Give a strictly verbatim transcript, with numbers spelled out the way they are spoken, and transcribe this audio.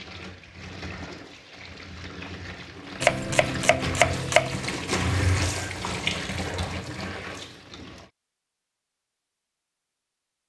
(no speech)